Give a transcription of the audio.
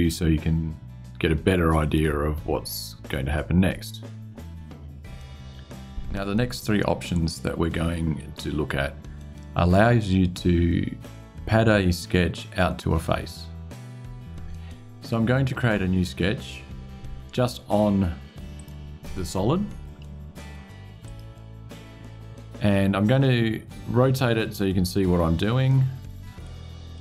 so you can get a better idea of what's going to happen next. Now the next three options that we're going to look at allows you to pad a sketch out to a face. So I'm going to create a new sketch just on the solid, and I'm going to rotate it so you can see what I'm doing.